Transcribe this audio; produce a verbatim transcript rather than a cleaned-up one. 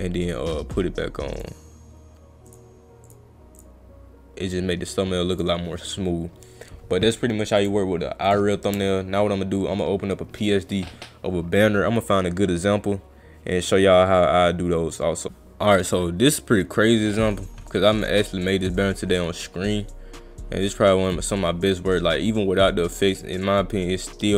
and then uh put it back on. It just made the thumbnail look a lot more smooth. But that's pretty much how you work with the I R L thumbnail. Now what I'm gonna do, I'm gonna open up a P S D of a banner. I'm gonna find a good example and show y'all how I do those also. All right, so this is a pretty crazy example because I'm actually made this banner today on screen, and this is probably one of some of my best work. Like even without the effects, in my opinion, it's still